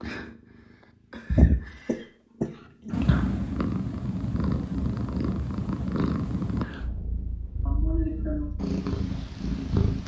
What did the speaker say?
(no speech)